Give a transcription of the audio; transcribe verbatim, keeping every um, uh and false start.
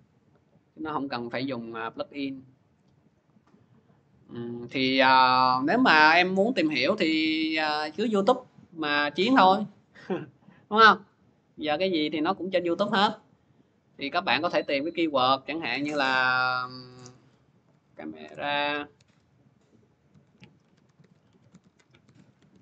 nó không cần phải dùng uh, plugin. uhm, thì uh, nếu mà em muốn tìm hiểu thì uh, cứ YouTube mà Chiến thôi đúng không? Giờ cái gì thì nó cũng trên YouTube hết, thì các bạn có thể tìm cái keyword chẳng hạn như là camera